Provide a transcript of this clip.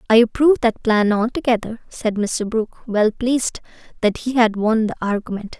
"I approve that plan altogether," said Mr. Brooke, well pleased that he had won the argument.